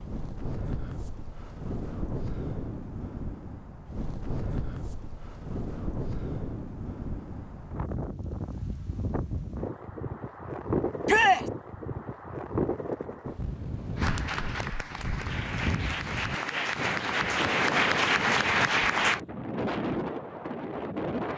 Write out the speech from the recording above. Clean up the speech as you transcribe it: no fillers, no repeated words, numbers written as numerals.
(no speech)